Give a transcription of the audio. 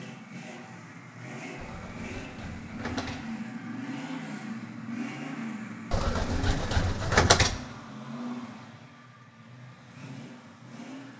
(no speech)